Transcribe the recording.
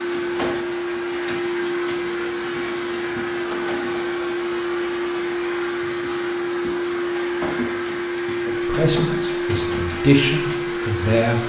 Presence is a condition for their